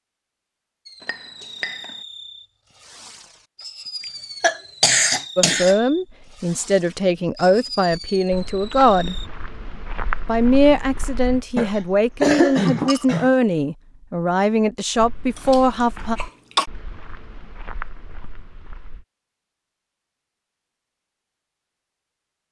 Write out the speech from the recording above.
Affirm instead of taking oath by appealing to a god. By mere accident, he had wakened and had risen early, arriving at the shop before 1:30.